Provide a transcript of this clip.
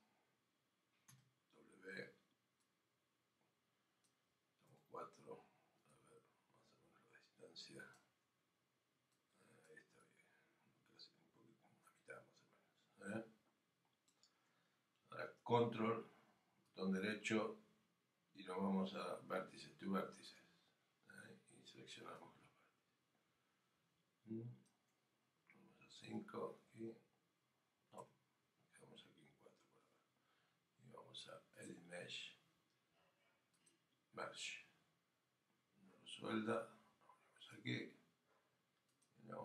W, estamos 4, a ver, más o menos la distancia, ahí está bien, casi un poquito, una mitad más o menos, Ahora control, botón derecho y nos vamos a vértices, to vértices, y seleccionamos los vértices. Vamos a 5 aquí, no, quedamos aquí en 4 por ahora. Y vamos a Edit Mesh, Merge. Uno lo suelda, lo ponemos aquí.